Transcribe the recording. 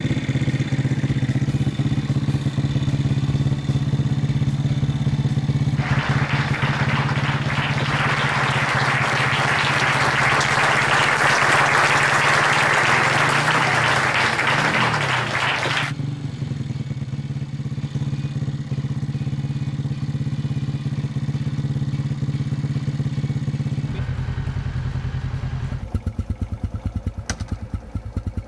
(no speech)